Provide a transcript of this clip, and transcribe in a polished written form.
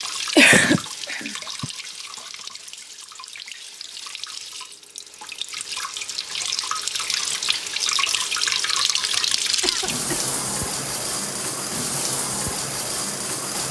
(no speech)